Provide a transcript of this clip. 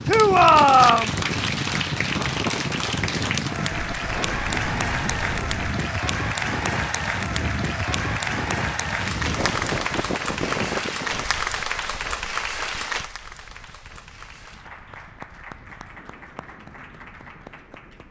to